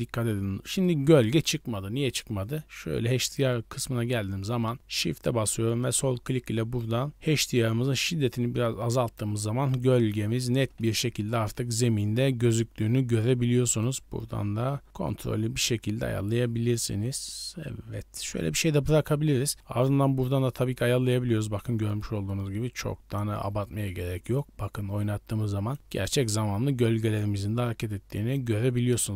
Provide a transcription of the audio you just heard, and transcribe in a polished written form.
Dikkat edin. Şimdi gölge çıkmadı. Niye çıkmadı? Şöyle HDR kısmına geldiğim zaman Shift'e basıyorum ve sol klik ile buradan HDR'ımızın şiddetini biraz azalttığımız zaman gölgemiz net bir şekilde artık zeminde gözüktüğünü görebiliyorsunuz. Buradan da kontrollü bir şekilde ayarlayabilirsiniz. Evet. Şöyle bir şey de bırakabiliriz. Ardından buradan da tabii ki ayarlayabiliyoruz. Bakın görmüş olduğunuz gibi çok tane abartmaya gerek yok. Bakın oynattığımız zaman gerçek zamanlı gölgelerimizin de hareket ettiğini görebiliyorsunuz.